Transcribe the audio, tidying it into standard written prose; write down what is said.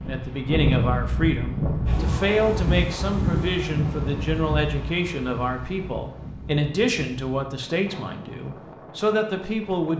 at the beginning of our freedom, to fail to make some provision for the general education of our people, in addition to what the states might do, so that the people would